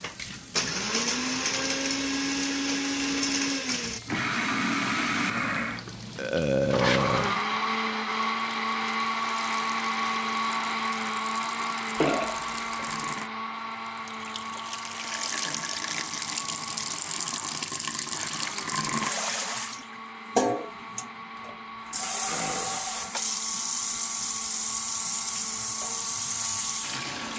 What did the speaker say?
(no speech)